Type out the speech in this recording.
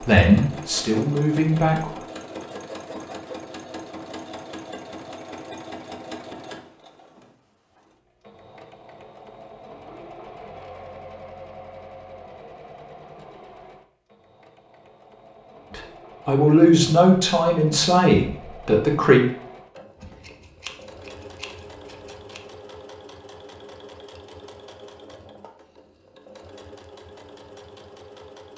then still moving backward. I will lose no time in saying that the creek